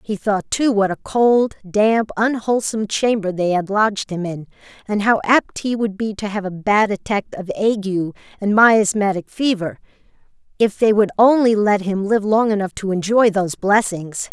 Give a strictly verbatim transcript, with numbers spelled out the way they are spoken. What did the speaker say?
He thought, too, what a cold, damp, unwholesome chamber they had lodged him in, and how apt he would be to have a bad attack of ague and miasmatic fever, if they would only let him live long enough to enjoy those blessings.